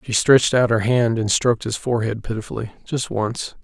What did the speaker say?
She stretched out her hand and stroked his forehead pitifully, just once.